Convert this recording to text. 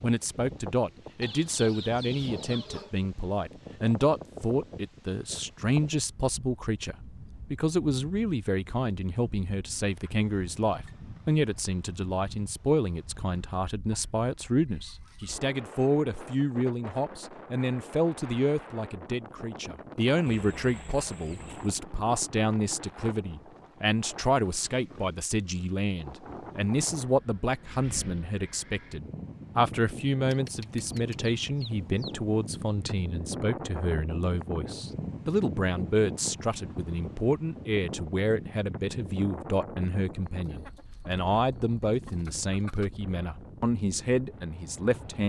When it spoke to Dot, it did so without any attempt at being polite, and Dot thought it the strangest possible creature, because it was really very kind in helping her to save the kangaroo's life, and yet it seemed to delight in spoiling its kind-heartedness by its rudeness. He staggered forward a few reeling hops, and then fell to the earth like a dead creature. The only retreat possible was to pass down this declivity, and try to escape by the sedgy land, and this is what the Black Huntsman had expected. After a few moments of this meditation, he bent towards Fantine and spoke to her in a low voice. The little brown bird strutted with an important air to where it had a better view of Dot and her companion, and eyed them both in the same perky manner. On his head and his left hand